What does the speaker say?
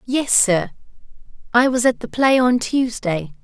Yes, sir. I was at the play on Tuesday.